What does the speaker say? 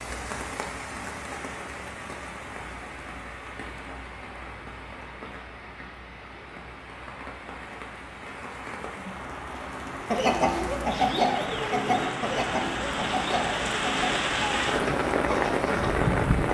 (no speech)